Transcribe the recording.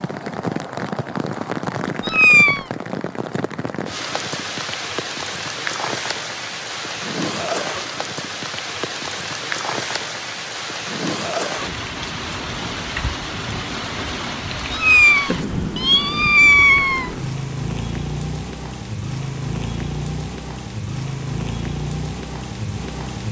(no speech)